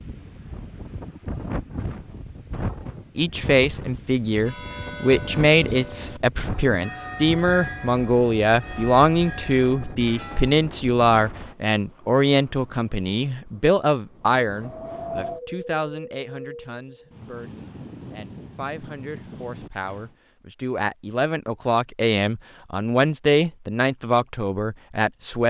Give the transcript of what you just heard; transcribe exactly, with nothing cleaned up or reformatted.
Each face and figure which made its appearance, Steamer Mongolia, belonging to the Peninsular and Oriental Company, built of iron of two thousand eight hundred tons burden and five hundred horsepower, was due at eleven o'clock a m on Wednesday, the ninth of October at Suez